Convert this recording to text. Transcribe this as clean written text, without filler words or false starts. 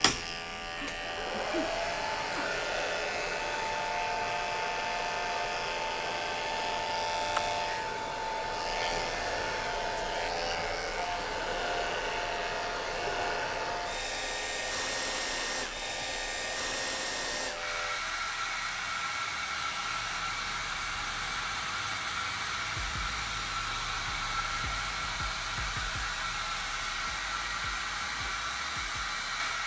(no speech)